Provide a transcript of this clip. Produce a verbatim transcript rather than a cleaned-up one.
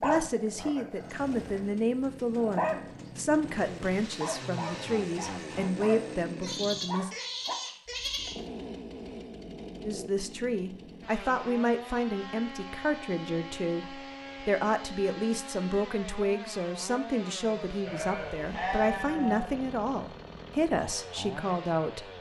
Blessed is he that cometh in the name of the Lord. Some cut branches from the trees and waved them before them. Is this tree? I thought we might find an empty cartridge or two. There ought to be at least some broken twigs or something to show that he was up there, but I find nothing at all. Hit us, she called out.